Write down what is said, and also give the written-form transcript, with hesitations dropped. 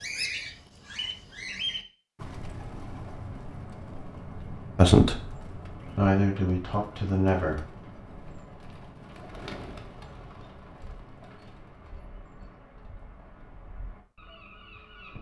Hasn't. Neither do we talk to the never.